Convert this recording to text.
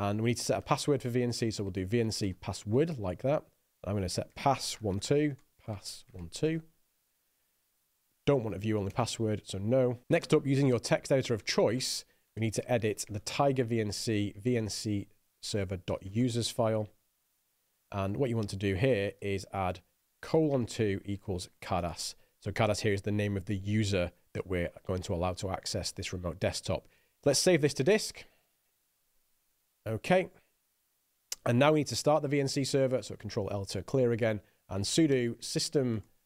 And we need to set a password for VNC, so we'll do VNC password like that. I'm going to set pass12, pass12. Don't want a view only password, so no. Next up, using your text editor of choice, we need to edit the Tiger VNC VNC server.users file. And what you want to do here is add :2 equals Cardass. So Cardass here is the name of the user that we're going to allow to access this remote desktop. Let's save this to disk. Okay. And now we need to start the VNC server. So Control L to clear again, and sudo system